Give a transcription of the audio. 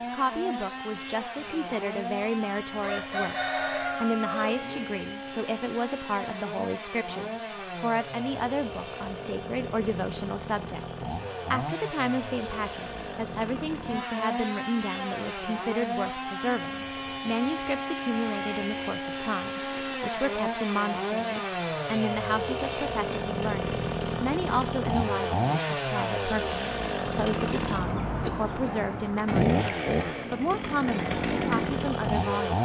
To copy a book was justly considered a very meritorious work, and in the highest degree so if it was a part of the Holy Scriptures, or of any other book on sacred or devotional subjects. After the time of St. Patrick, as everything seems to have been written down that was considered worth preserving, manuscripts accumulated in the course of time, which were kept in monasteries, and in the houses of professors of learning, many also in the libraries of private persons, closed at the time, or preserved in memory. But more commonly they copied from other volumes.